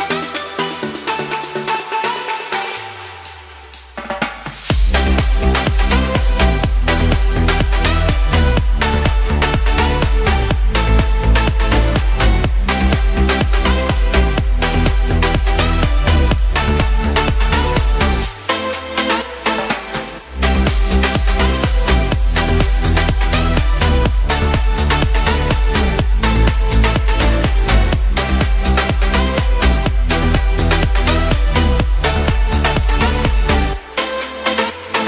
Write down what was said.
(no speech)